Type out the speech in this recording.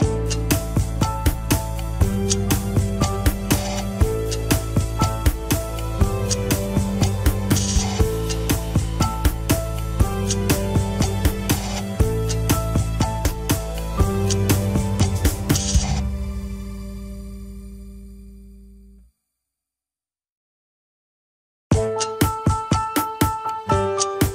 (no speech)